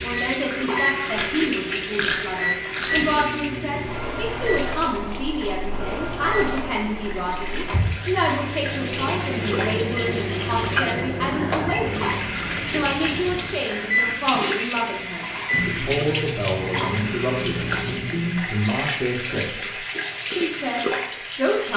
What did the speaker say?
or let it be kept that he would be Pooh's brother. And Rosalind said, if you would come and see me every day, I would pretend to be Rosalind, and I would take your part and be wayward and contrary as is the way with me, till I made you ashamed of your folly in loving her. Before the bell was interrupted, the King could not hear straight. He said, Showtime.